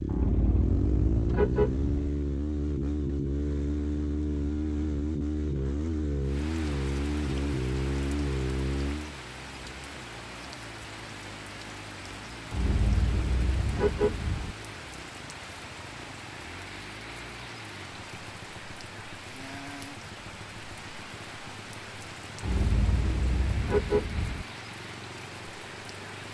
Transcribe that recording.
(no speech)